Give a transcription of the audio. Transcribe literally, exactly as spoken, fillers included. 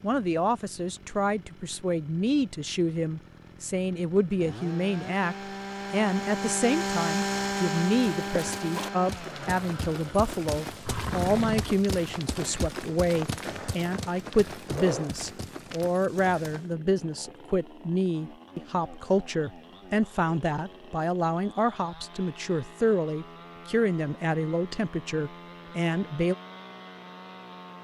One of the officers tried to persuade me to shoot him, saying it would be a humane act and at the same time give me the prestige of having killed a buffalo. All my accumulations were swept away and I quit the business, or rather the business quit me, hop culture, and found that by allowing our hops to mature thoroughly, curing them at a low temperature, and baling